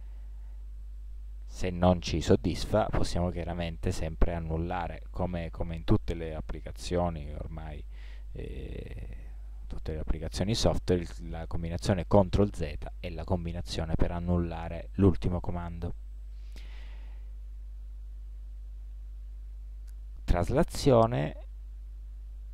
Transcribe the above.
Se non ci soddisfa possiamo chiaramente sempre annullare, come in tutte le applicazioni ormai, tutte le applicazioni software, la combinazione CTRL-Z è la combinazione per annullare l'ultimo comando. Traslazione